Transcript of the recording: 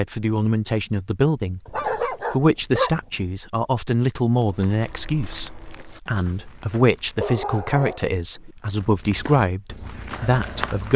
for the ornamentation of the building, for which the statues are often little more than an excuse, and of which the physical character is, as above described, that of